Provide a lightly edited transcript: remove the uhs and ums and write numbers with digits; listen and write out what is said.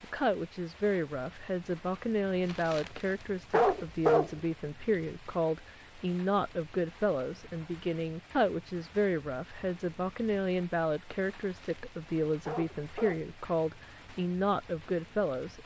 The cut, which is very rough, has a bacchanalian ballad characteristic of the Elizabethan period, called "A Knot of Good Fellows," and beginning, "Cut, which is very rough," has a bacchanalian ballad characteristic of the Elizabethan period, called "A Knot of Good Fellows,"